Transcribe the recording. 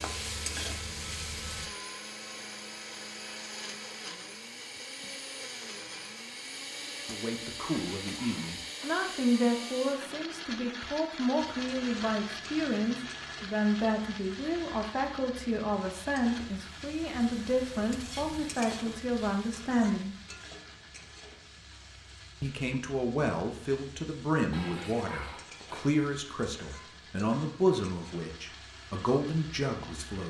Await the cool of the evening. Nothing, therefore, seems to be taught more clearly by experience than that the will or faculty of assent is free and different from the faculty of understanding. He came to a well filled to the brim with water, clear as crystal, and on the bosom of which a golden jug was floating.